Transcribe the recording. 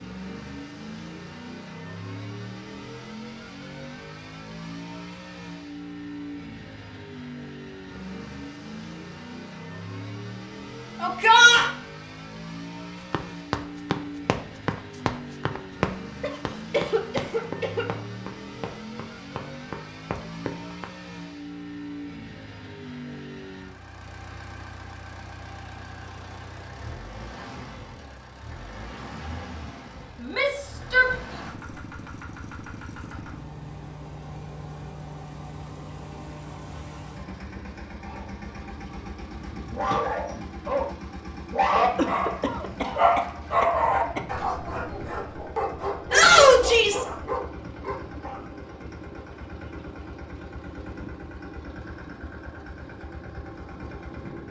Oh God! Oh, jeez!